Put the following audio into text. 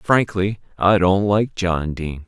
Frankly, I don't like John Dean.